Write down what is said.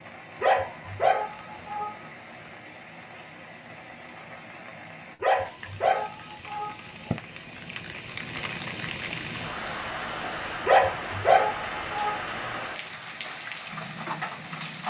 (no speech)